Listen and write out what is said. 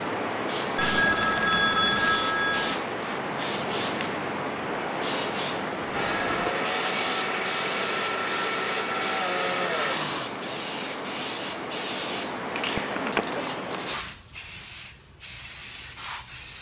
(no speech)